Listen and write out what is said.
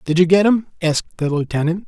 "Did you get him?" asked the lieutenant.